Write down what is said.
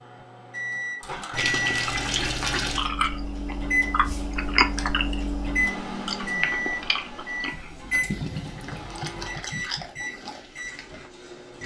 (no speech)